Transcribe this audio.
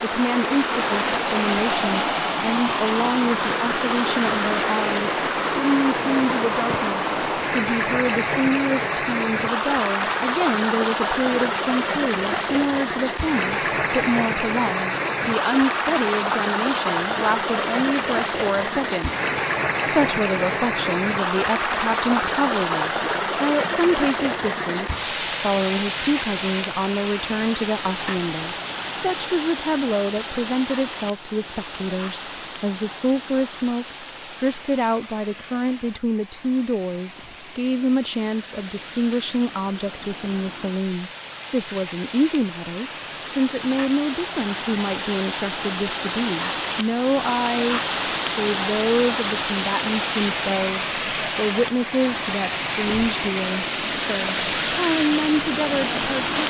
The command instantly set them in motion, and, along with the oscillation of their arms, dimly seen through the darkness, could be heard the sonorous tones of a bell. Again there was a period of tranquility similar to the former, but more prolonged. The unsteady examination lasted only for a score of seconds. Such were the reflections of the ex-captain of cavalry, while at some paces distant, following his two cousins on their return to the hacienda. Such was the tableau that presented itself to the spectators, as the sulphurous smoke, drifted out by the current between the two doors, gave them a chance of distinguishing objects within the saloon. This was an easy matter, since it made no difference who might be entrusted with the deed. No eyes, save those of the combatants themselves, were witnesses to that strange duel. For, calling men together to partake